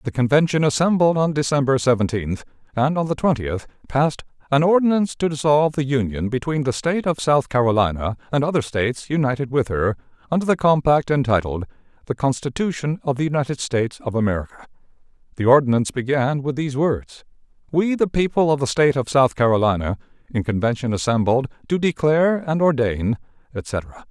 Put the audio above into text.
The convention assembled on December 17th, and on the 20th passed an ordinance to dissolve the union between the state of South Carolina and other states united with her under the compact entitled The Constitution of the United States of America. The ordinance began with these words: "We, the people of the state of South Carolina, in convention assembled, do declare and ordain," etc.